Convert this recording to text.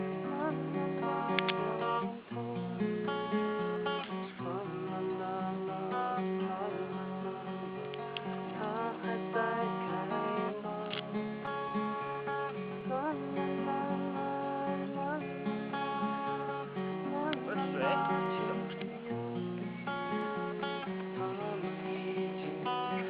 (no speech)